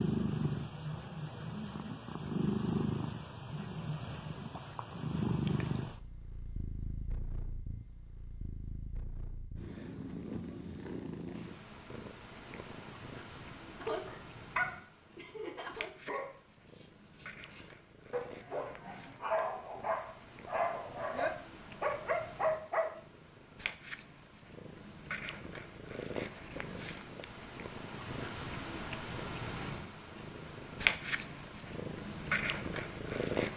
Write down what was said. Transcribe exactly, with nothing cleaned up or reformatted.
(no speech)